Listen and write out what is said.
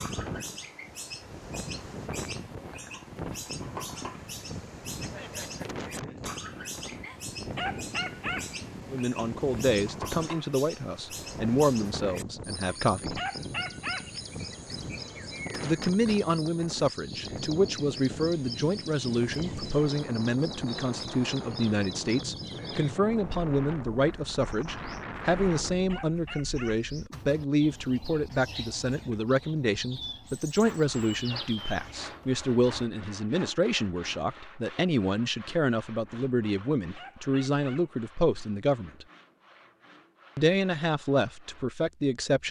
Women on cold days to come into the White House and warm themselves and have coffee. The Committee on Women's Suffrage, to which was referred the joint resolution proposing an amendment to the Constitution of the United States, conferring upon women the right of suffrage, having the same under consideration, beg leave to report it back to the Senate with a recommendation that the joint resolution do pass. Mr. Wilson and his administration were shocked that anyone should care enough about the liberty of women to resign a lucrative post in the government. A day and a half left to perfect the exception